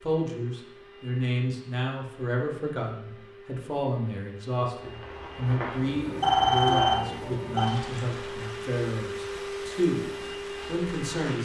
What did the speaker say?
Soldiers, their names now forever forgotten, had fallen there exhausted, and had breathed their last with none to help them. Pharaohs, too, unconcerned